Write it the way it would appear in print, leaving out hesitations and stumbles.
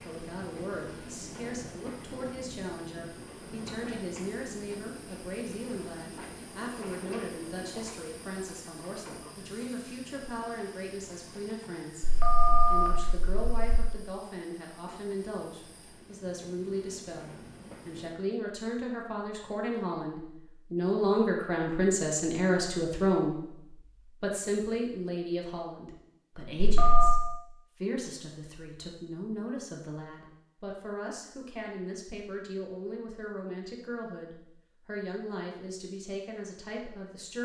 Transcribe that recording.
Without a word, scarce a look toward his challenger, he turned to his nearest neighbor, a brave Zealand lad, afterward noted in Dutch history, Francis van Borselen, a dream of future power and greatness as Queen of France, in which the girl wife of the Dauphin had often indulged, was thus rudely dispelled, and Jacqueline returned to her father's court in Holland, no longer crowned princess and heiress to a throne, but simply Lady of Holland. But Ajax, fiercest of the three, took no notice of the lad. But for us, who can in this paper deal only with her romantic girlhood, her young life is to be taken as a type of the